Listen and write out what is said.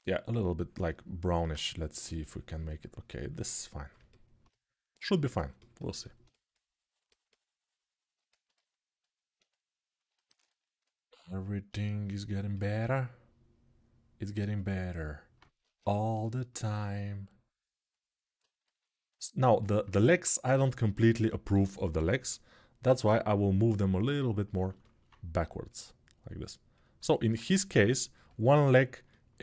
Yeah, a little bit like brownish. Let's see if we can make it. Okay, this is fine. Should be fine. We'll see. Everything is getting better. It's getting better all the time. Now, the legs, I don't completely approve of the legs. That's why I will move them a little bit more backwards, like this. So in his case, one leg